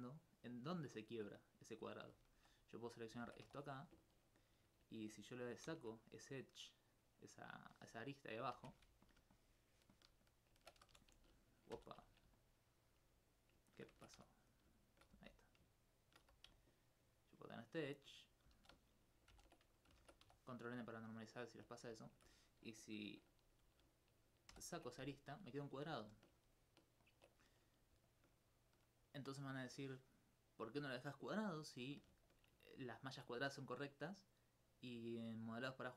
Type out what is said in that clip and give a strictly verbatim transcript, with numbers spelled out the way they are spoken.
¿En dónde se quiebra ese cuadrado? Yo puedo seleccionar esto acá, y si yo le saco ese edge, esa, esa arista de abajo, opa, ¿qué pasó? Ahí está. Yo puedo tener este edge, control N para normalizar si les pasa eso, y si saco esa arista me queda un cuadrado. Entonces me van a decir, ¿por qué no la dejas cuadrado si las mallas cuadradas son correctas y en modelados para